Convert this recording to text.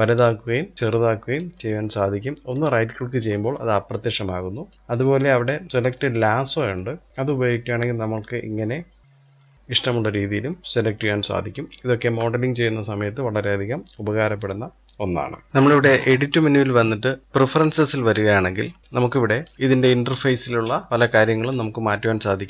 വലുതാക്കുകയും ചെറുതാക്കുകയും ചെയ്യാൻ സാധിക്കും. ഒന്ന് റൈറ്റ് ക്ലിക്ക് ചെയ്യുമ്പോൾ അത് അപ്രത്യക്ഷമാകുന്നു. അതുപോലെ അവിടെ സെലക്ട് ലാസോ ഉണ്ട്. അത് ഉപയോഗിക്കുകയാണെങ്കിൽ നമുക്ക് ഇങ്ങനെ ഇഷ്ടമുള്ള രീതിയിലും സെലക്ട് ചെയ്യാൻ സാധിക്കും. ഇതൊക്കെ മോഡലിംഗ് ചെയ്യുന്ന സമയത്ത് വളരെയധികം ഉപകാരപ്പെടുന്ന ഒന്നാണ്. നമ്മളിവിടെ എഡിറ്റ് മെനുവിൽ വന്നിട്ട് പ്രിഫറൻസസിൽ വരികയാണെങ്കിൽ നമുക്കിവിടെ ഇതിന്റെ ഇന്റർഫേസിലുള്ള പല കാര്യങ്ങളും നമുക്ക് മാറ്റുവാൻ സാധിക്കും.